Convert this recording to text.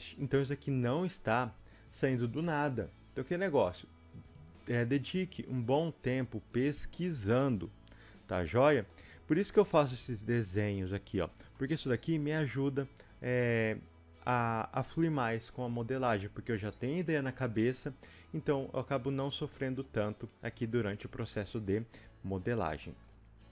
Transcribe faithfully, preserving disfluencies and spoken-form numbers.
Então isso aqui não está saindo do nada. Então que negócio? É, dedique um bom tempo pesquisando, tá joia? Por isso que eu faço esses desenhos aqui, ó, porque isso daqui me ajuda é, a, a fluir mais com a modelagem, porque eu já tenho ideia na cabeça, então eu acabo não sofrendo tanto aqui durante o processo de modelagem.